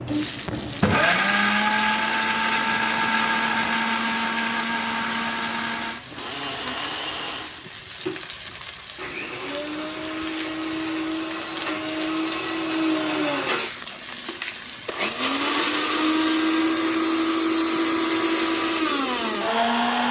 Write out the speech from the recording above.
(no speech)